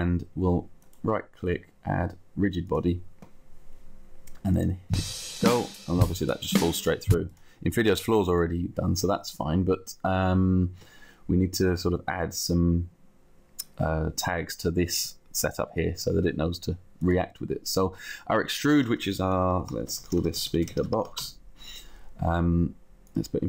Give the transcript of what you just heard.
and we'll right click, add rigid body, and then hit go, and obviously that just falls straight through. Infidio's floor's already done, so that's fine, but we need to sort of add some tags to this setup here so that it knows to react with it. So our extrude, which is our, let's call this speaker box, let's put